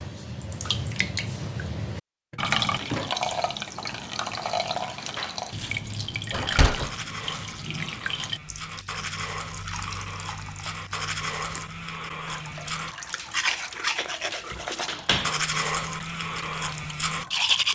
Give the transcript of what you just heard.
(no speech)